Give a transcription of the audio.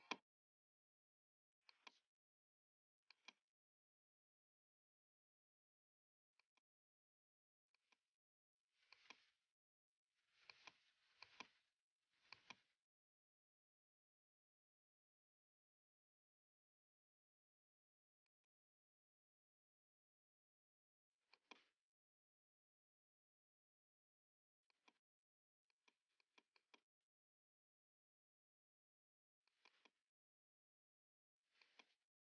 (no speech)